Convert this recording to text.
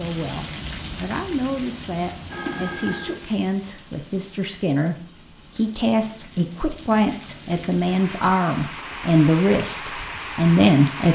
so well. But I noticed that as he shook hands with Mr. Skinner, he cast a quick glance at the man's arm and the wrist, and then at